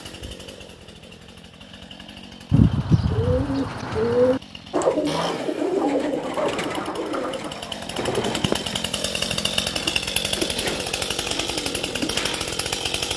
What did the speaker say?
(no speech)